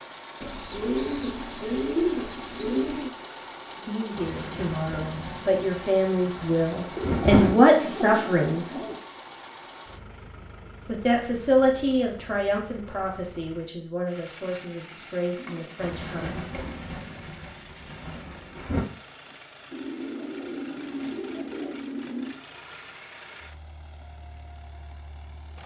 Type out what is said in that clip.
Be here tomorrow, but your families will. And what sufferings! With that facility of triumphant prophecy, which is one of the sources of strength in the French army.